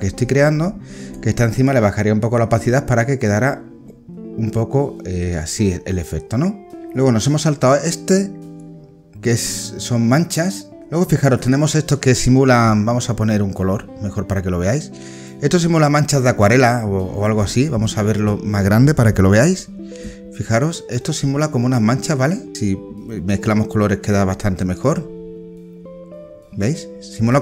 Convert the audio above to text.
que estoy creando, que esta encima le bajaría un poco la opacidad para que quedara un poco así el efecto, ¿no? Luego nos hemos saltado este, que son manchas. Luego fijaros, tenemos estos que simulan, vamos a poner un color mejor para que lo veáis. Esto simula manchas de acuarela o algo así, vamos a verlo más grande para que lo veáis. Fijaros, esto simula como unas manchas, ¿vale? Si mezclamos colores queda bastante mejor. ¿Veis? Simula